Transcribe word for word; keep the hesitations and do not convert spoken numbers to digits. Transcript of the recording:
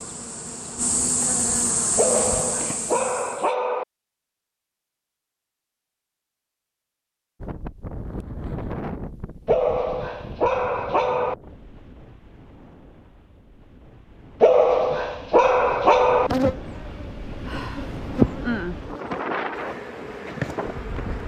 Mm.